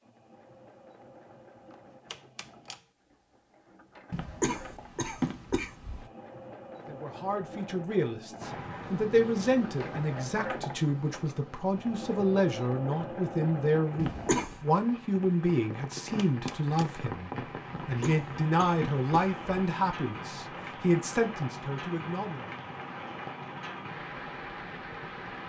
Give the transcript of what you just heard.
They were hard-featured realists, and that they resented an exactitude which was the produce of a leisure not within their reach. One human being had seemed to love him, and he had denied her life and happiness. He had sentenced her to ignominy.